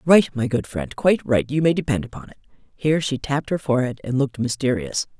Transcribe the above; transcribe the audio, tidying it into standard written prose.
"Right, my good friend, quite right, you may depend upon it." Here she tapped her forehead and looked mysterious.